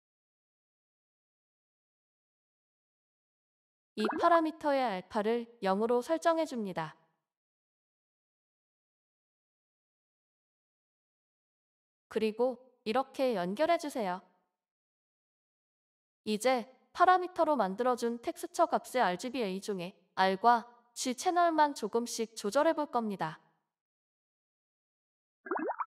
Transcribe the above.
이 파라미터의 알파를 0으로 설정해 줍니다. 그리고 이렇게 연결해 주세요. 이제 파라미터로 만들어준 텍스처 값의 RGBA 중에 R과 G 채널만 조금씩 조절해 볼 겁니다.